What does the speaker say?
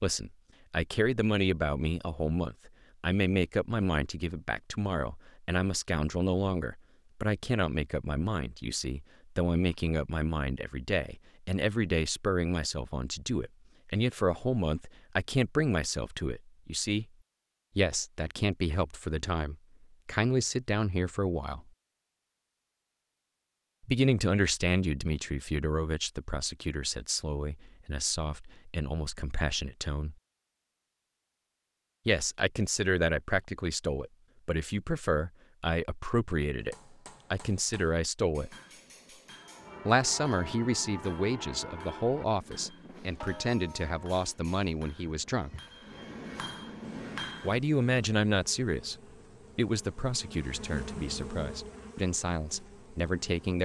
Listen, I carry the money about me a whole month. I may make up my mind to give it back tomorrow, and I'm a scoundrel no longer. But I cannot make up my mind, you see, though I'm making up my mind every day, and every day spurring myself on to do it. And yet for a whole month, I can't bring myself to it, you see? Yes, that can't be helped for the time. Kindly sit down here for a while. Beginning to understand you, Dmitri Fyodorovich, the prosecutor said slowly, in a soft and almost compassionate tone. Yes, I consider that I practically stole it, but if you prefer, I appropriated it. I consider I stole it. Last summer, he received the wages of the whole office and pretended to have lost the money when he was drunk. Why do you imagine I'm not serious? It was the prosecutor's turn to be surprised. In silence, never taking